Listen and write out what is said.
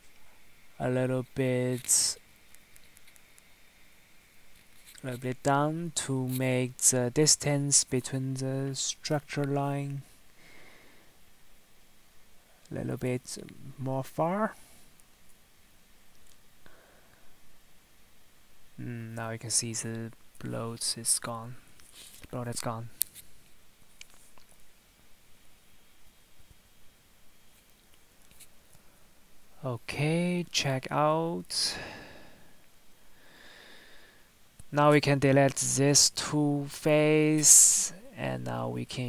a little bit down to make the distance between the structure line a little bit more far. Now you can see the bloat is gone. The bloat is gone. Okay, check out. Now we can delete this two face, and now we can